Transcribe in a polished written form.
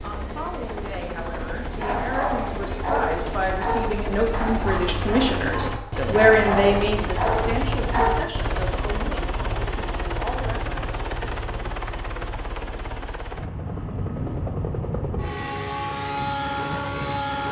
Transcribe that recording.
On the following day, however, the Americans were surprised by receiving a note from the British commissioners, wherein they made the substantial concession of omitting from the treaty all reference to